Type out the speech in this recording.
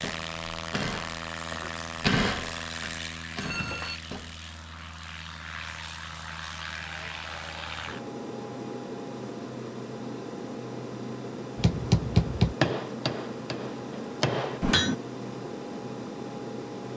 (no speech)